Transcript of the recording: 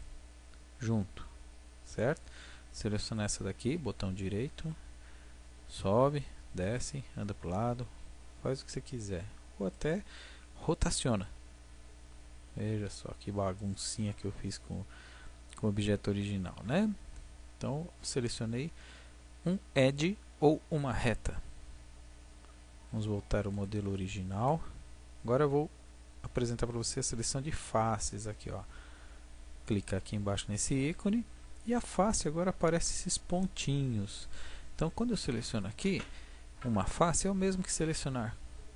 junto, certo? Selecionar essa daqui, botão direito, sobe, desce, anda para o lado, faz o que você quiser, ou até rotaciona. Veja só que baguncinha que eu fiz com o objeto original, né? Então selecionei um edge ou uma reta. Vamos voltar ao modelo original. Agora eu vou apresentar para você a seleção de faces aqui, ó. Clica aqui embaixo nesse ícone e a face agora aparece esses pontinhos. Então quando eu seleciono aqui uma face, é o mesmo que selecionar